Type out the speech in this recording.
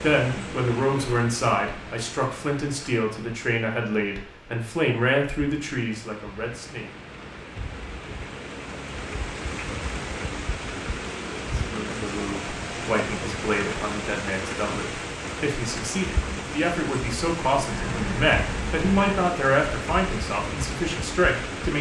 Then, when the rogues were inside, I struck flint and steel to the train I had laid, and flame ran through the trees like a red snake. Wiping his blade upon the dead man's doublet. If he succeeded, the effort would be so costly to him and Mac that he might not thereafter find himself in sufficient strength to